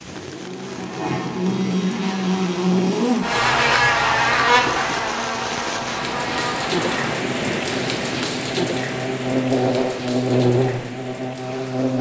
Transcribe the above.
(no speech)